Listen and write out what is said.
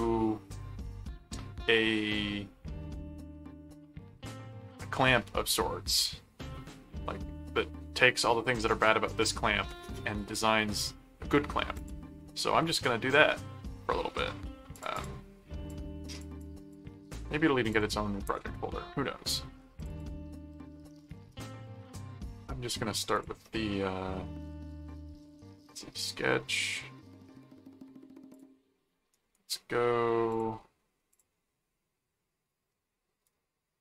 a clamp of sorts, like that takes all the things that are bad about this clamp and designs a good clamp. So I'm just gonna do that for a little bit. Maybe it'll even get its own new project folder. Who knows? I'm just gonna start with the let's see, sketch. Let's go